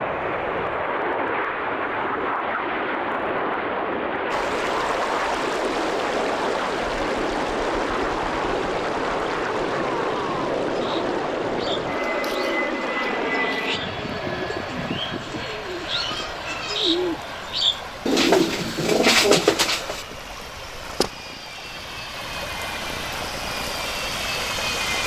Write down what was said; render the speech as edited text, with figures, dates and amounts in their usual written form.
(no speech)